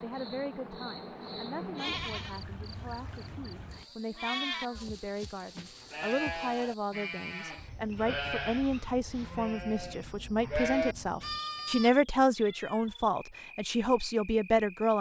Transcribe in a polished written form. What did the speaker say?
They had a very good time, and nothing untoward happened until after tea, when they found themselves in the berry garden, a little tired of all their games, and ripe for any enticing form of mischief which might present itself. She never tells you it's your own fault, and she hopes you'll be a better girl